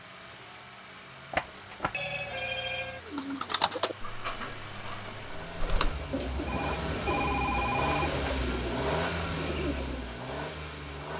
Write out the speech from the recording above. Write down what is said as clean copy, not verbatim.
(no speech)